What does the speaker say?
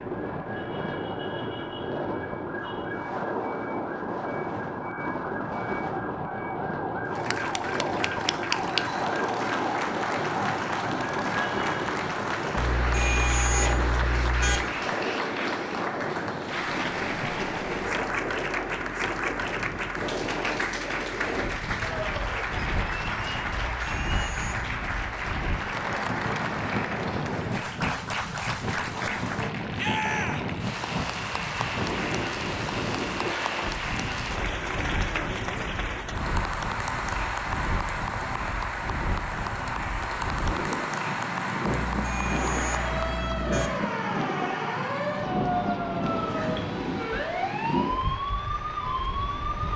(no speech)